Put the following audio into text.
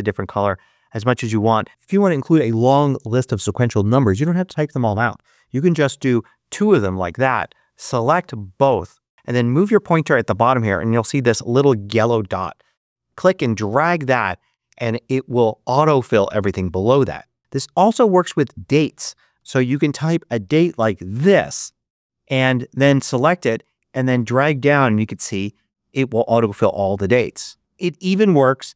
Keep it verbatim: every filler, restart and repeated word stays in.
a different color as much as you want. If you want to include a long list of sequential numbers, you don't have to type them all out. You can just do two of them like that, select both, and then move your pointer at the bottom here, and you'll see this little yellow dot. Click and drag that, and it will autofill everything below that. This also works with dates. So you can type a date like this, and then select it, and then drag down, and you can see it will autofill all the dates. It even works